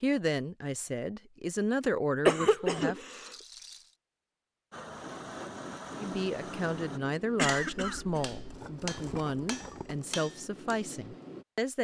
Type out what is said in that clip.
Here, then, I said, is another order which will have to be accounted neither large nor small, but one and self-sufficing. It says that